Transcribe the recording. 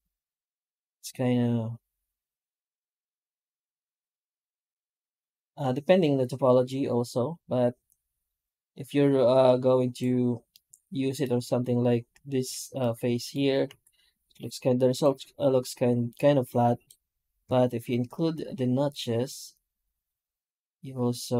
It's kind of depending on the topology also, but if you're going to use it on something like this face here, the result looks kind of flat. But if you include the notches, you also